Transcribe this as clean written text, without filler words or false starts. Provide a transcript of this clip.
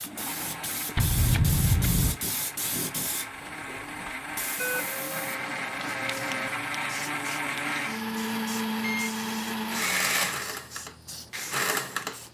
(no speech)